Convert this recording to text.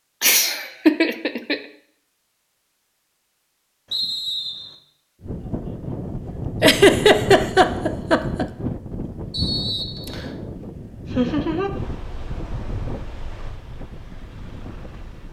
(no speech)